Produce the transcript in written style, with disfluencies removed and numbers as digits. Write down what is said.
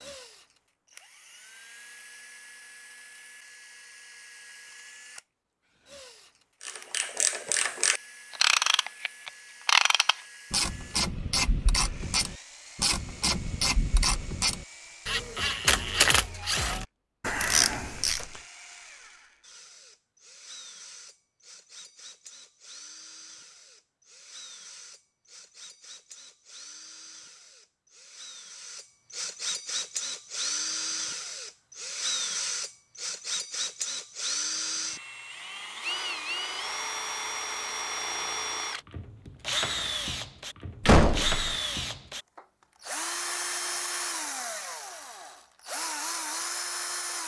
(no speech)